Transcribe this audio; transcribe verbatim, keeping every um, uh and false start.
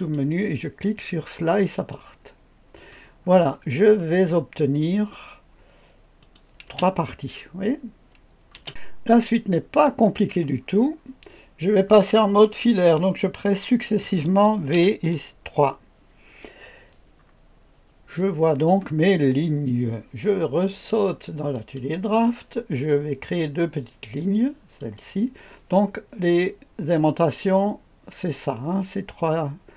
sous-menu et je clique sur Slice Apart. Voilà, je vais obtenir trois parties. Vous voyez ? La suite n'est pas compliquée du tout. Je vais passer en mode filaire, donc je presse successivement V et trois. Je vois donc mes lignes. Je ressaute dans l'atelier draft. Je vais créer deux petites lignes, celle-ci. Donc les aimentations, c'est ça, hein, ces trois